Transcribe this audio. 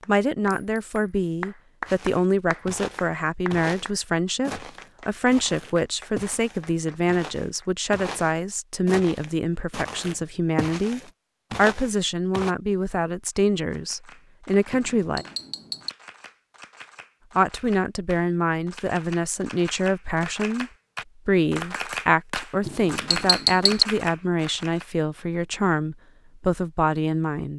Might it not therefore be that the only requisite for a happy marriage was friendship? A friendship which, for the sake of these advantages, would shut its eyes to many of the imperfections of humanity? Our position will not be without its dangers. In a country life, ought we not to bear in mind the evanescent nature of passion? Breathe, act, or think without adding to the admiration I feel for your charm, both of body and mind.